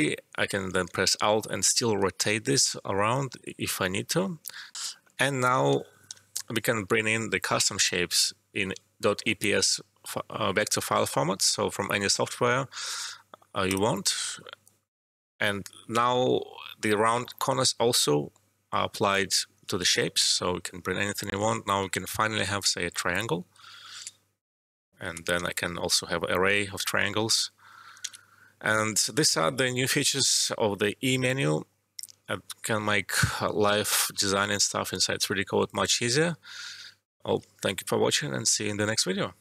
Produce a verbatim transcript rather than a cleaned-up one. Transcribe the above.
I can then press Alt and still rotate this around if I need to. And now we can bring in the custom shapes in .eps uh, vector file formats, so from any software uh, you want. And now the round corners also are applied to the shapes, so we can bring anything you want. Now we can finally have, say, a triangle. And then I can also have an array of triangles. And these are the new features of the E menu. I can make live designing stuff inside three D Code much easier. Well, thank you for watching and see you in the next video.